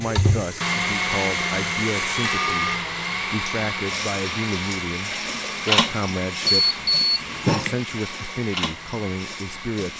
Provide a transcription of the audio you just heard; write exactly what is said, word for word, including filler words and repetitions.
might thus be called ideal sympathy, detracted by a human medium, or comradeship, and sensuous affinity coloring a spiritual